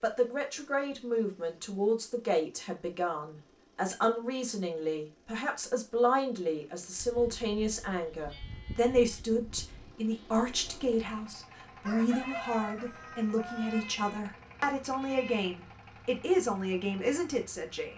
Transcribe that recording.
But the retrograde movement towards the gate had begun. As unreasoningly, perhaps as blindly, as the simultaneous anger. Then they stood in the arched gatehouse, breathing hard and looking at each other. "It's only a game. It is only a game, isn't it?" said Jane.